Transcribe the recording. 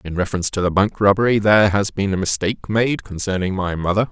In reference to the bank robbery, there has been a mistake made concerning my mother.